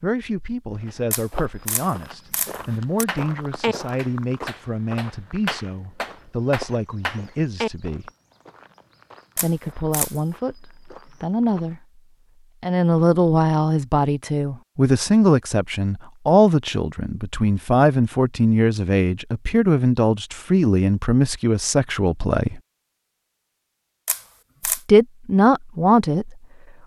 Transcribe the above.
Very few people, he says, are perfectly honest, and the more dangerous society makes it for a man to be so, the less likely he is to be. Then he could pull out one foot, then another, and in a little while his body too. With a single exception, all the children between 5 and 14 years of age appear to have indulged freely in promiscuous sexual play. Did not want it,